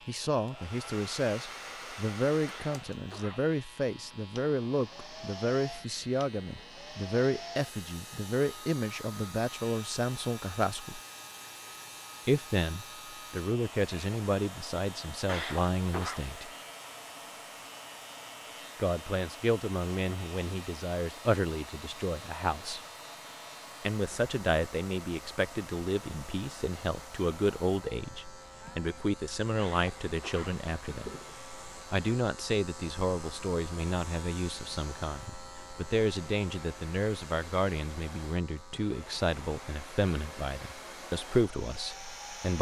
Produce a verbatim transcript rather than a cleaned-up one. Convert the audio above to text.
He saw, the history says, the very countenance, the very face, the very look, the very physiognomy, the very effigy, the very image of the bachelor Samson Carrasco. If then the ruler catches anybody besides himself lying in the state, God plants guilt among men when he desires utterly to destroy a house. And with such a diet they may be expected to live in peace and health to a good old age, and bequeath a similar life to their children after them. I do not say that these horrible stories may not have a use of some kind, but there is a danger that the nerves of our guardians may be rendered too excitable and effeminate by them, as proved to us